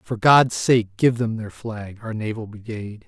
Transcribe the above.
For God's sake, give them their flag, our naval brigade.